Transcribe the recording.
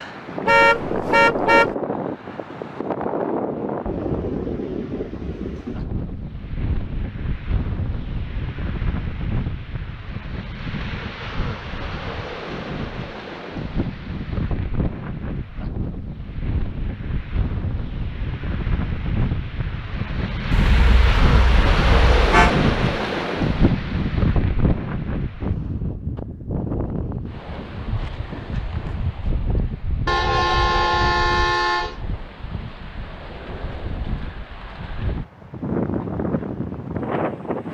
(no speech)